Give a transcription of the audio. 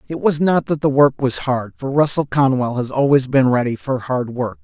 It was not that the work was hard, for Russell Conwell has always been ready for hard work.